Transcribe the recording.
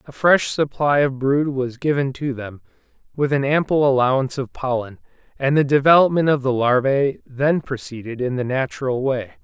A fresh supply of brood was given to them, with an ample allowance of pollen, and the development of the larvae then proceeded in the natural way.